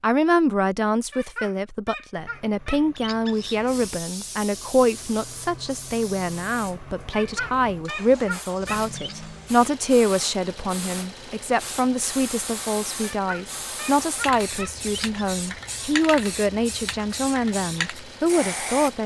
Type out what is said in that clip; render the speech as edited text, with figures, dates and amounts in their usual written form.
I remember I danced with Philip the butler in a pink gown with yellow ribbons and a coif not such as they wear now, but plaited high with ribbons all about it. Not a tear was shed upon him, except from the sweetest of all sweet eyes. Not a sigh pursued him home. He was a good-natured gentleman then. Who would have thought that